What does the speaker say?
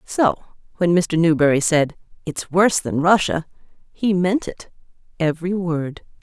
So, when Mr. Newberry said, "It's worse than Russia," he meant it, every word.